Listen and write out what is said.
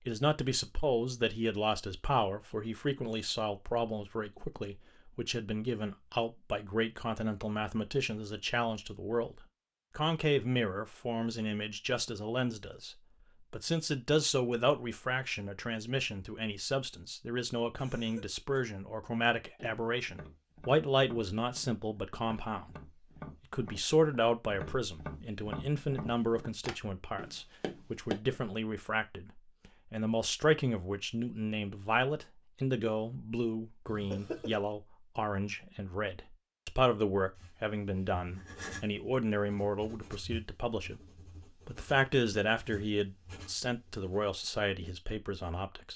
It is not to be supposed that he had lost his power, for he frequently solved problems very quickly, which had been given out by great continental mathematicians as a challenge to the world. Concave mirror forms an image just as a lens does, but since it does so without refraction or transmission through any substance, there is no accompanying dispersion or chromatic aberration. White light was not simple but compound. It could be sorted out by a prism into an infinite number of constituent parts, which were differently refracted, and the most striking of which Newton named violet, indigo, blue, green, yellow, orange, and red. As part of the work having been done, any ordinary mortal would have proceeded to publish it. But the fact is that after he had sent to the Royal Society his papers on optics,